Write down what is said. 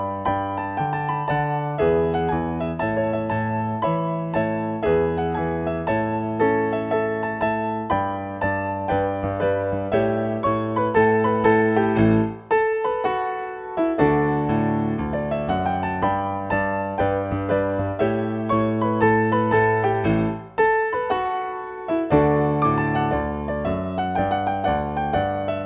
(no speech)